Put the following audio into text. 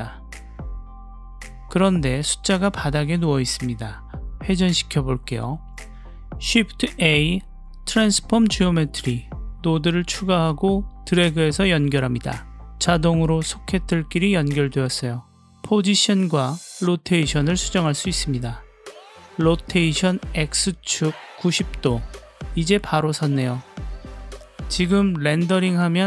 그런데 숫자가 바닥에 누워 있습니다. 회전시켜 볼게요. Shift A, Transform Geometry, 노드를 추가하고 드래그해서 연결합니다. 자동으로 소켓들끼리 연결되었어요. 포지션과 로테이션을 수정할 수 있습니다. 로테이션 X축 90도, 이제 바로 섰네요. 지금 렌더링하면